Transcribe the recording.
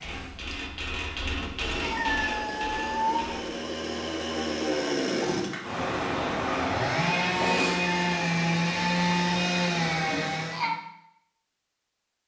(no speech)